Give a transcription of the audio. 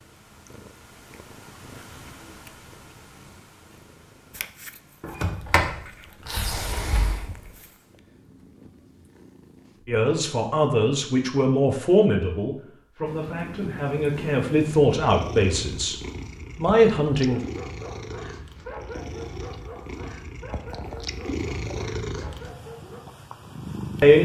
For others which were more formidable from the fact of having a carefully thought out basis. My hunting